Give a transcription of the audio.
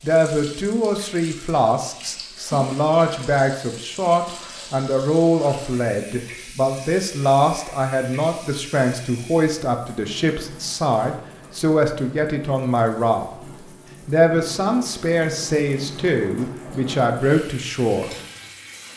There were 2 or 3 flasks, some large bags of shot, and a roll of lead, but this last I had not the strength to hoist up to the ship's side so as to get it on my raft. There were some spare sails too, which I brought to shore.